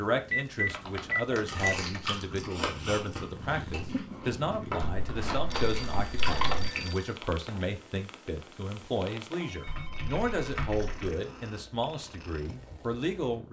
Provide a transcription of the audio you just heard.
direct interest which others have in each individual observance of the practice does not apply to the self-chosen occupations in which a person may think fit to employ his leisure. Nor does it hold good in the smallest degree for legal